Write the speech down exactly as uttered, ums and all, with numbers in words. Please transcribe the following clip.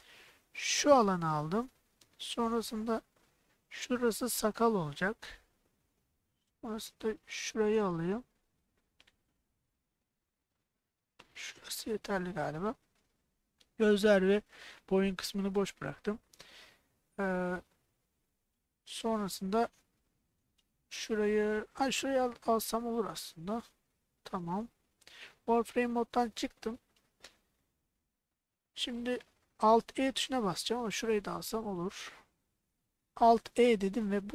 Şu alanı aldım. Sonrasında şurası sakal olacak. Sonrasında şurayı alayım. Şurası yeterli galiba. Gözler ve boyun kısmını boş bıraktım. Ee, sonrasında şurayı, ha, şurayı al, alsam olur aslında. Tamam. Warframe moddan çıktım. Şimdi Alt E tuşuna basacağım ama şurayı da alsam olur. Alt E dedim ve bu